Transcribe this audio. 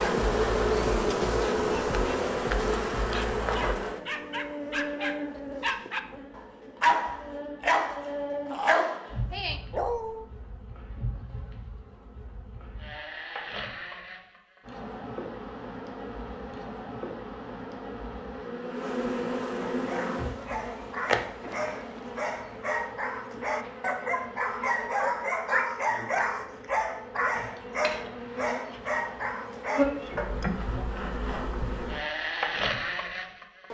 (no speech)